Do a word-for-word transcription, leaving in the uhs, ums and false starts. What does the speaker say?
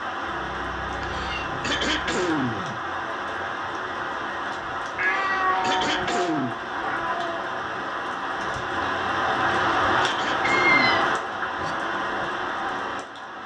(no speech)